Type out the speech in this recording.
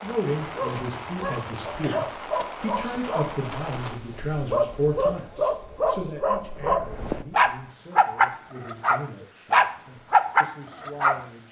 Noting that his feet had disappeared, he turned up the bottoms of the trousers 4 times, so that each pair was neatly circled with his donut shape. This is swallowing